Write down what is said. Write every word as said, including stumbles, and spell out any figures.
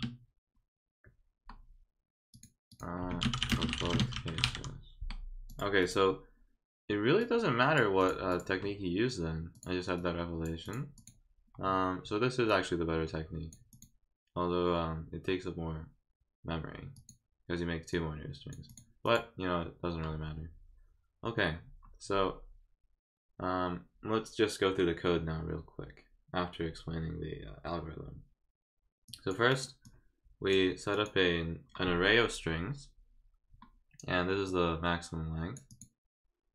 Uh, both cases. Okay, so it really doesn't matter what uh, technique he used then. I just had that revelation. Um, so this is actually the better technique. Although um, it takes up more memory. Because you make two more new strings. But, you know, it doesn't really matter. Okay, so um, let's just go through the code now real quick. After explaining the uh, algorithm. So first, we set up a, an array of strings. And this is the maximum length.